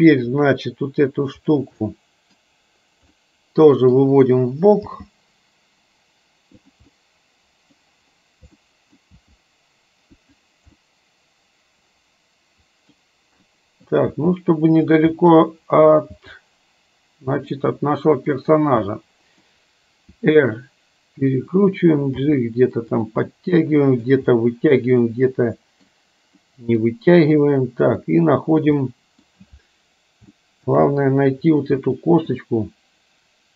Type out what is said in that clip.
Теперь, значит, вот эту штуку тоже выводим в бок. Так, ну, чтобы недалеко от, значит, от нашего персонажа. R перекручиваем, G где-то там подтягиваем, где-то вытягиваем, где-то не вытягиваем. Так, и находим, главное найти вот эту косточку,